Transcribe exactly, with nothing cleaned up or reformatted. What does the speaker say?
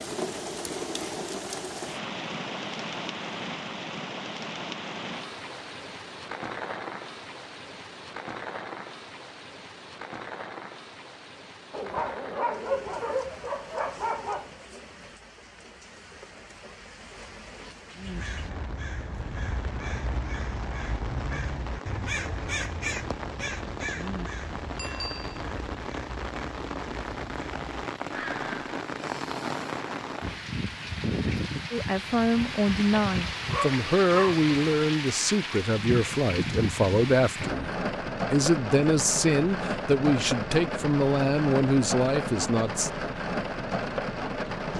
F M on the nine. From her we learned the secret of your flight and followed after. Is it then a sin that we should take from the Lamb one whose life is not